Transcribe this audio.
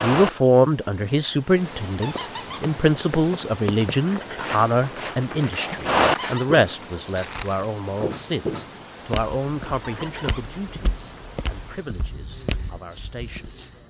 We were formed under his superintendence in principles of religion, honor, and industry; and the rest was left to our own moral sense, to our own comprehension of the duties and privileges of our station.